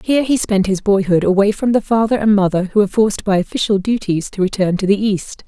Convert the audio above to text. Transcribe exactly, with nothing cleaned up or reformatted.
Here he spent his boyhood away from the father and mother who were forced by official duties to return to the East.